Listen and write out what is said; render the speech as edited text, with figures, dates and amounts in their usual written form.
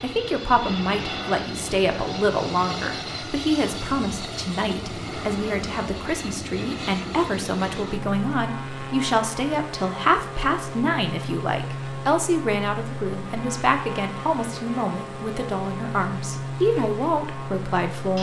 I think your papa might have let you stay up a little longer, but he has promised that tonight, as we are to have the Christmas tree and ever so much will be going on, you shall stay up till 9:30 if you like." Elsie ran out of the room and was back again almost in a moment with the doll in her arms. "'Deed I won't," replied Flora.